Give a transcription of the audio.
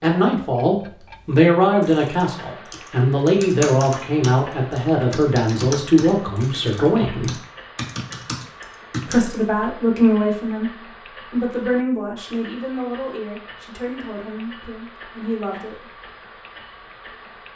At nightfall they arrived in a castle, and the lady thereof came out at the head of her damsels to welcome Sir Gawain. Puss stood about, looking away from him, but the burning blush made even the little ear she turned toward him pink, and he loved it.